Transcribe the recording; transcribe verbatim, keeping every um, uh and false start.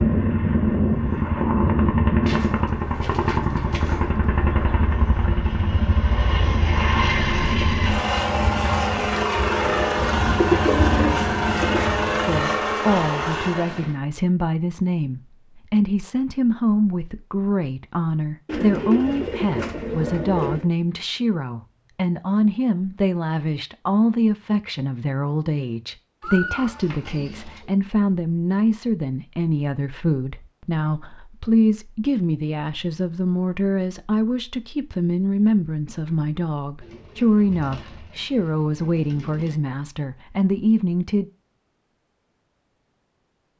To recognize him by this name, and he sent him home with great honor. Their only pet was a dog named Shiro, and on him they lavished all the affection of their old age. They tested the cakes and found them nicer than any other food. "Now, please give me the ashes of the mortar, as I wish to keep them in remembrance of my dog." Sure enough, Shiro was waiting for his master, and the evening tea